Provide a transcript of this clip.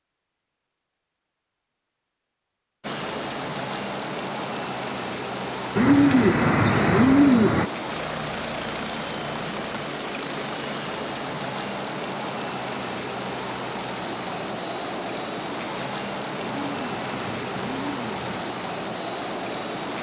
(no speech)